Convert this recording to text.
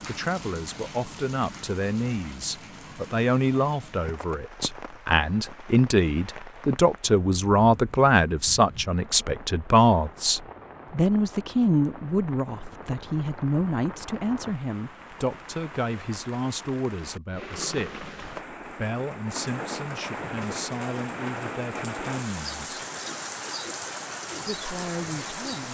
The travellers were often up to their knees, but they only laughed over it, and, indeed, the doctor was rather glad of such unexpected baths. Then was the king wood-wroth that he had no knights to answer him. Doctor gave his last orders about the sick. Bell and Simpson shook hands silently with their companions. "Which way are you turning?"